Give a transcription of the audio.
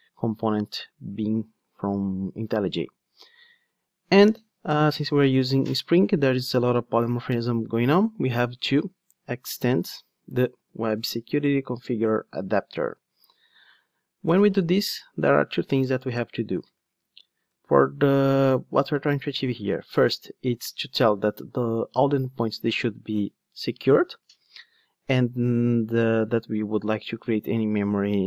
component bin from IntelliJ. And since we're using Spring, there is a lot of polymorphism going on. We have to extend the web security configure adapter. When we do this, there are two things that we have to do. For what we're trying to achieve here, first, it's to tell that all the endpoints, they should be secured, and that we would like to create any memory